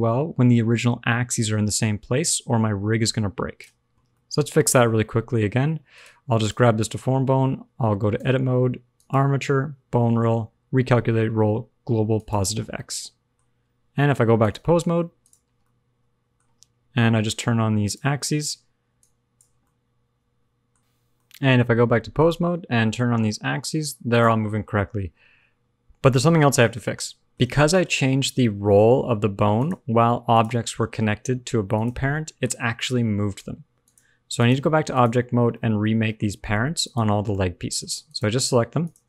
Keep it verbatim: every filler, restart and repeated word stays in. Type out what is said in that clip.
well when the original axes are in the same place, or my rig is going to break. So let's fix that really quickly again. I'll just grab this deform bone, I'll go to edit mode, armature, bone roll, recalculate roll, global positive X. And if I go back to pose mode, and I just turn on these axes, and if I go back to pose mode and turn on these axes, they're all moving correctly. But there's something else I have to fix. Because I changed the roll of the bone while objects were connected to a bone parent, it's actually moved them. So I need to go back to object mode and remake these parents on all the leg pieces. So I just select them,